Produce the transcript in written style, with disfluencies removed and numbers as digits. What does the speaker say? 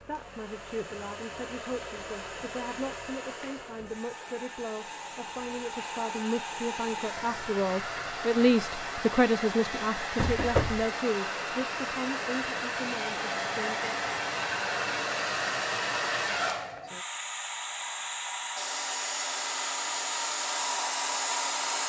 That muttered she of the lad, and set reproachful forth, if there had not come at the same time the much dreaded blow of finding that his father must be a bankrupt after all. At least the creditors must be asked to take less than their due, which the honest untechnical man was ashamed to accept.